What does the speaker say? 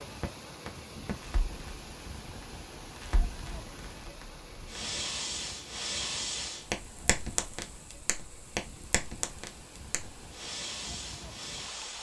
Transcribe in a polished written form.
(no speech)